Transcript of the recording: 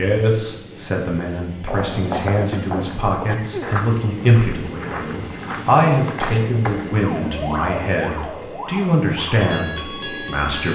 "Yes," said the man, thrusting his hands into his pockets and looking impudently at me. "I have taken the whim into my head. Do you understand, Master